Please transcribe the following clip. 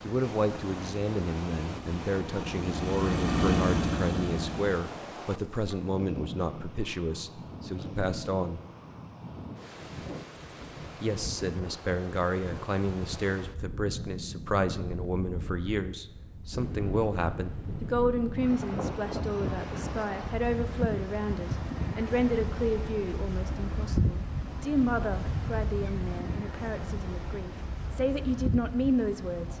He would have liked to examine him then, and there touching his lowering of Bernard to Crimea Square, but the present moment was not propitious, so he passed on. "Yes," said Miss Berengaria, climbing the stairs with a briskness surprising in a woman of her years. "Something will happen." The gold and crimson splashed all about the sky had overflowed around it, and rendered a clear view almost impossible. "Dear mother," cried the young man, in a paroxysm of grief, "say that you did not mean those words.